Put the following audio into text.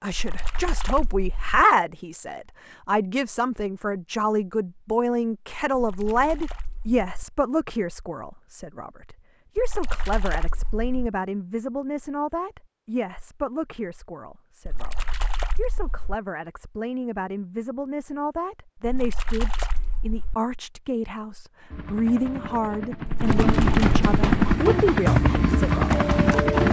"I should just hope we had," he said. "I'd give something for a jolly good boiling kettle of lead." "Yes, but look here, Squirrel," said Robert. "You're so clever at explaining about invisibleness and all that." "Yes, but look here, Squirrel," said Robert. "You're so clever at explaining about invisibleness and all that." Then they stood in the arched gatehouse, breathing hard and looking at each other. "It would be real," said Robert.